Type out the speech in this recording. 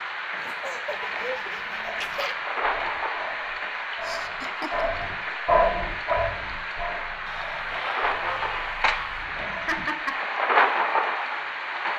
(no speech)